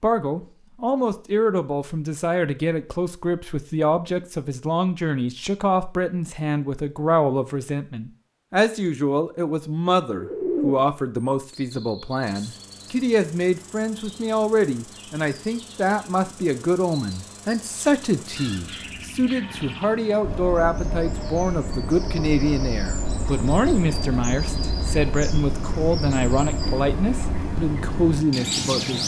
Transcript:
Bargo, almost irritable from desire to get at close grips with the objects of his long journey, shook off Breton's hand with a growl of resentment. As usual, it was Mother who offered the most feasible plan. Kitty has made friends with me already, and I think that must be a good omen. And such a tea, suited to hearty outdoor appetites born of the good Canadian air. Good morning, Mr. Myers, said Breton with cold and ironic politeness, but in coziness about his